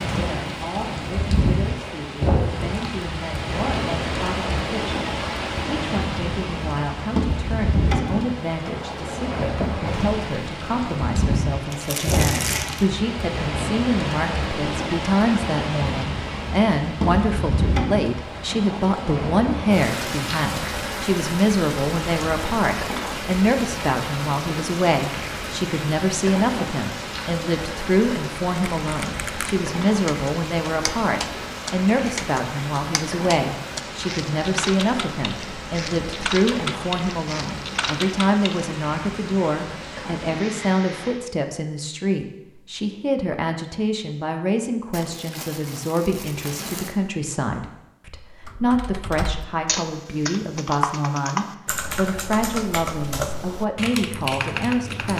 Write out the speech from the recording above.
Compromise herself in such a manner. Brigitte had been seen in the marketplace 3 times that morning, and, wonderful to relate, she had bought the one hare to be hanged. She was miserable when they were apart, and nervous about him while he was away. She could never see enough of him, and lived through and for him alone. She was miserable when they were apart, and nervous about him while he was away. She could never see enough of him, and lived through and for him alone. Every time there was a knock at the door, at every sound of footsteps in the street, she hid her agitation by raising questions of absorbing interest to the countryside. Not the fresh, high-colored beauty of the Basse Normande, but the fragile loveliness of what may be called an aristocratic